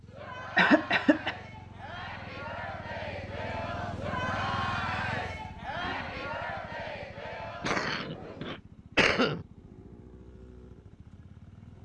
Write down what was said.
(no speech)